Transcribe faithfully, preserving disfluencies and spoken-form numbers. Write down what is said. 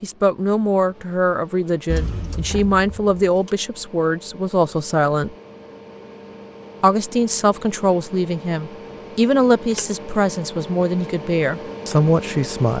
He spoke no more to her of religion, and she, mindful of the old bishop's words, was also silent. Augustine's self-control was leaving him. Even Alypius' presence was more than he could bear. Somewhat she smiled.